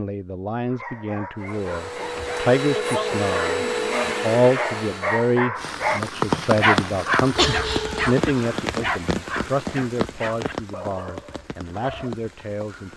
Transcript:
The lions began to roar, tigers to snarl, all to get very much excited about something, sniffing at the opening, thrusting their paws through the bars, and lashing their tails and